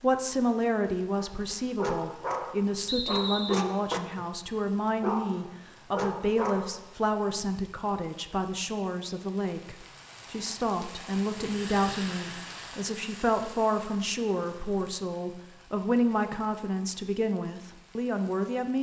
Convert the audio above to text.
What similarity was perceivable in the sooty London lodging-house to remind me of the bailiff's flower-scented cottage by the shores of the lake? She stopped and looked at me doubtingly, as if she felt far from sure, poor soul, of winning my confidence to begin with. "Unworthy of me?"